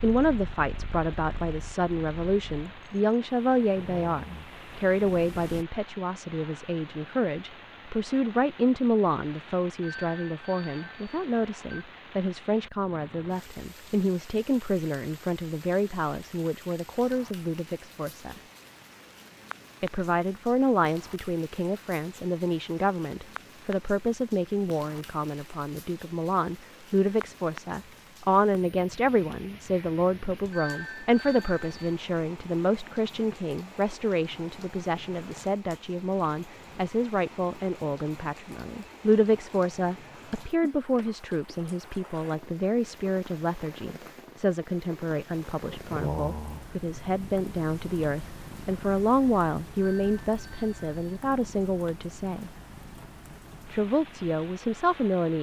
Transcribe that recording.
In one of the fights brought about by this sudden revolution, the young Chevalier Bayard, carried away by the impetuosity of his age and courage, pursued right into Milan the foes he was driving before him, without noticing that his French comrades had left him, and he was taken prisoner in front of the very palace in which were the quarters of Ludovic Sforza. It provided for an alliance between the King of France and the Venetian government, for the purpose of making war in common upon the Duke of Milan, Ludovic Sforza, on and against everyone save the Lord Pope of Rome, and for the purpose of ensuring to the Most Christian King restoration to the possession of the said Duchy of Milan as his rightful and olden patrimony. Ludovic Sforza appeared before his troops and his people like the very spirit of lethargy, says a contemporary unpublished chronicle, with his head bent down to the earth, and for a long while he remained thus pensive and without a single word to say. Trivulzio was himself a Milanese,